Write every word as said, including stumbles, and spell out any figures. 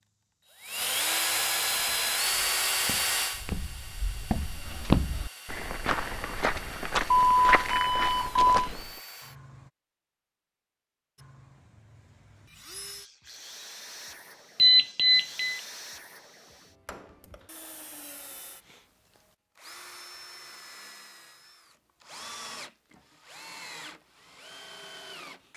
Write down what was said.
(no speech)